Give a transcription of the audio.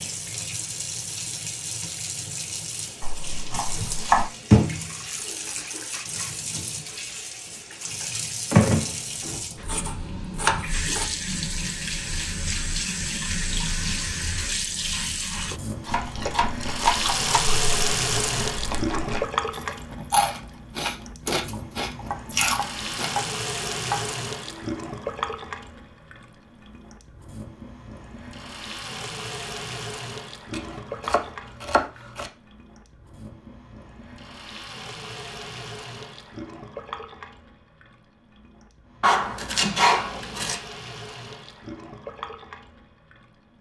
(no speech)